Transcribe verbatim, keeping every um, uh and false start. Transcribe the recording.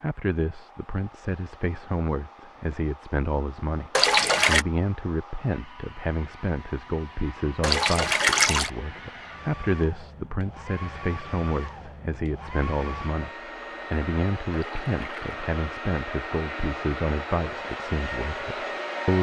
After this, the prince set his face homewards, as he had spent all his money, and he began to repent of having spent his gold pieces on advice that seemed worthless. After this, the prince set his face homewards, as he had spent all his money, and he began to repent of having spent his gold pieces on advice that seemed worthless.